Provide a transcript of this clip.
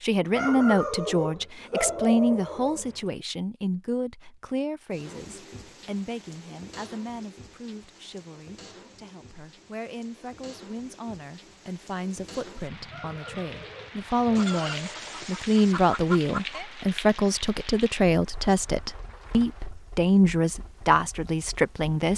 She had written a note to George explaining the whole situation in good, clear phrases and begging him, as a man of proved chivalry, to help her, wherein Freckles wins honor and finds a footprint on the trail. The following morning, McLean brought the wheel, and Freckles took it to the trail to test it. Deep, dangerous, dastardly stripling this.